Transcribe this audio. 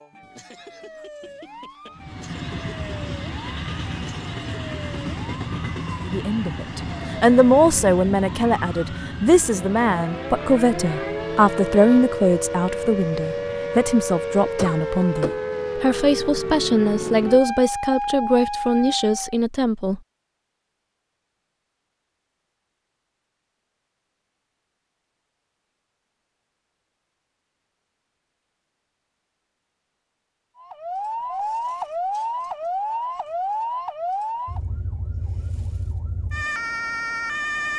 The end of it. And the more so when Menechella added, "This is the man." But Corvetto, after throwing the clothes out of the window, let himself drop down upon them. Her face was passionless, like those by sculpture graved from niches in a temple.